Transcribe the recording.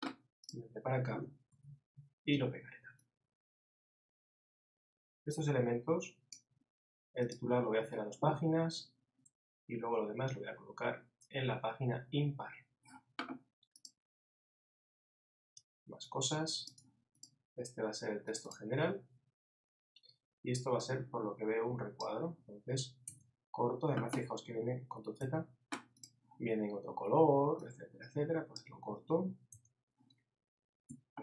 Para acá y lo pegaré. Estos elementos, el titular lo voy a hacer a 2 páginas y luego lo demás lo voy a colocar en la página impar. Más cosas. Este va a ser el texto general y esto va a ser, por lo que veo, un recuadro. Entonces corto, además fijaos que viene con Ctrl Z, viene en otro color, etcétera, etcétera. Pues lo corto.